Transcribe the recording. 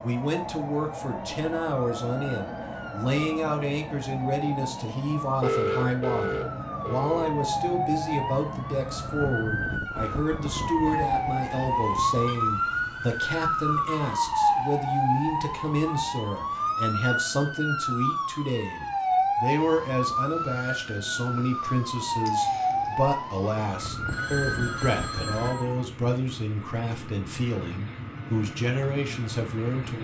We went to work for 10 hours on end, laying out anchors in readiness to heave off at high water. While I was still busy about the decks forward, I heard the steward at my elbow saying, "The captain asks whether you mean to come in, sir, and have something to eat today." They were as unabashed as so many princesses, but, alas, a pair of regret that all those brothers in craft and feeling, whose generations have learned to